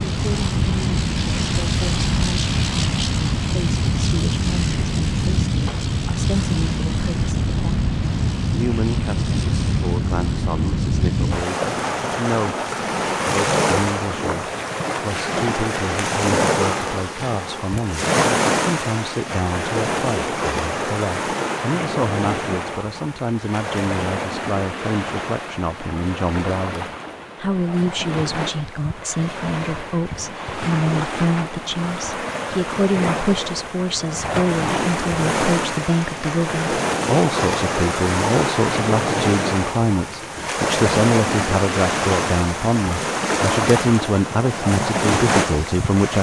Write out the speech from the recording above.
Newman cast 64 glance on Mrs. Nickleby. No. Plus keeping to his hands to play cards for money. Sometimes sit down to a play for life. I never saw him afterwards, but I sometimes imagine the artist display a faint reflection of him in John Browder. How relieved she was when she had got the St. Leander Oaks and the more firm of the chairs. He accordingly pushed his forces forward until they approached the bank of the river. All sorts of people in all sorts of latitudes and climates, which this unlucky paragraph brought down upon me. I should get into an arithmetical difficulty from which I